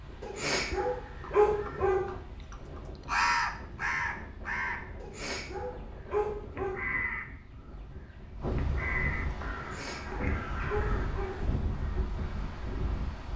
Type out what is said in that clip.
(no speech)